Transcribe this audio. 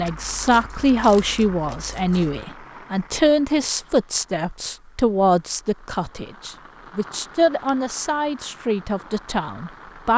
exactly how she was anyway, and turned his footsteps towards the cottage, which stood on a side street of the town.